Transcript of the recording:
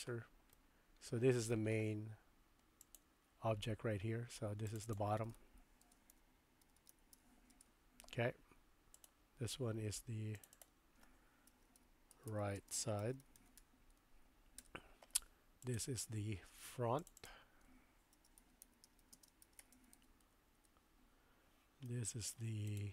So this is the main object right here. So this is the bottom. Okay, this one is the right side. This is the front. This is the